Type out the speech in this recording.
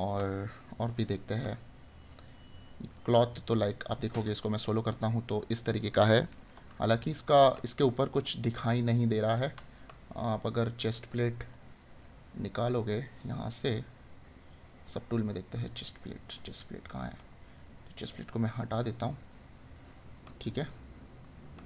और भी देखते हैं। क्लॉथ तो लाइक आप देखोगे, इसको मैं सोलो करता हूँ तो इस तरीके का है, हालांकि इसके ऊपर कुछ दिखाई नहीं दे रहा है। आप अगर चेस्ट प्लेट निकालोगे यहाँ से, सब टूल में देखते हैं चेस्ट प्लेट कहाँ है। चेस्ट प्लेट को मैं हटा देता हूँ, ठीक है।